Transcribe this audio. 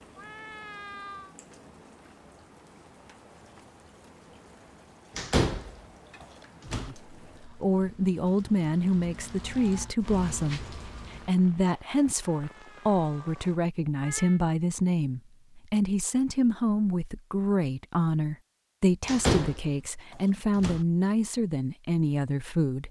Or the old man who makes the trees to blossom, and that henceforth all were to recognize him by this name. And he sent him home with great honor. They tested the cakes and found them nicer than any other food.